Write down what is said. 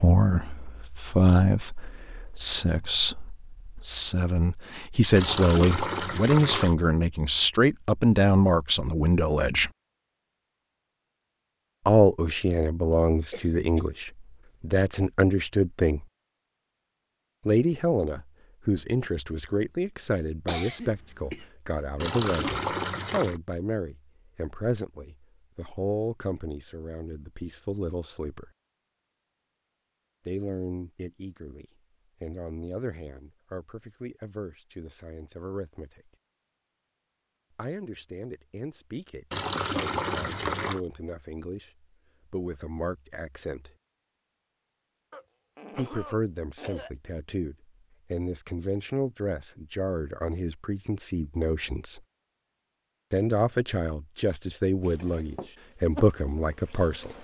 4, 5, 6, 7, he said slowly, wetting his finger and making straight up and down marks on the window ledge. All Oceania belongs to the English. That's an understood thing. Lady Helena, whose interest was greatly excited by this spectacle, got out of the wagon, followed by Mary, and presently the whole company surrounded the peaceful little sleeper. They learn it eagerly, and on the other hand, are perfectly averse to the science of arithmetic. I understand it and speak it, fluent enough English, but with a marked accent. He preferred them simply tattooed, and this conventional dress jarred on his preconceived notions. Send off a child just as they would luggage, and book 'em like a parcel.